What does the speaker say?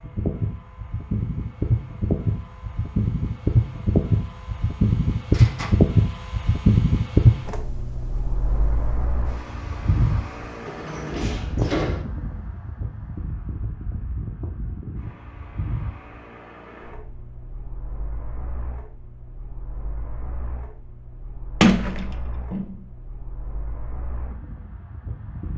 (no speech)